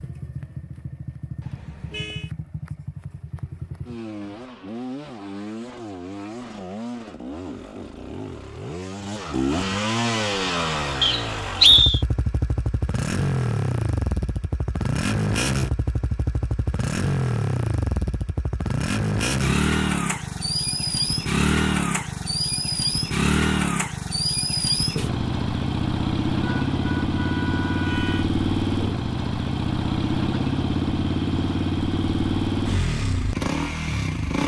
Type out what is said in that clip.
(no speech)